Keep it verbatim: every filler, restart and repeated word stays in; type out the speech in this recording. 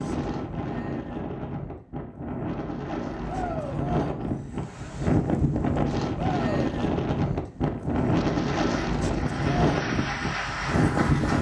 (no speech)